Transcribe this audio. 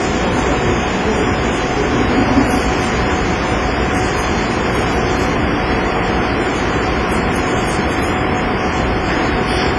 (no speech)